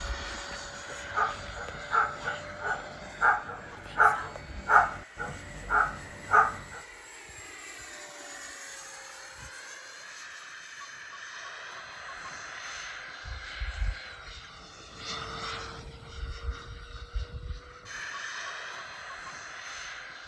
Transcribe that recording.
(no speech)